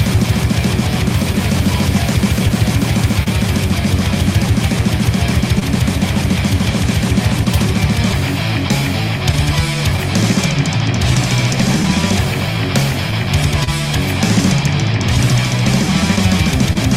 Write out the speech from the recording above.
(no speech)